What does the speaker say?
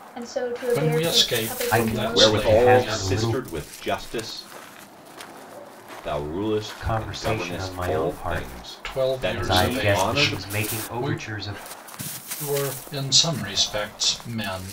And so to when we escape from that wherewithal sistered with justice, thou rulest conversation on my own part. 12 years of age. Making overtures of were, in some respects, men